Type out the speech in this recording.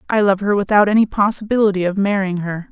I love her without any possibility of marrying her.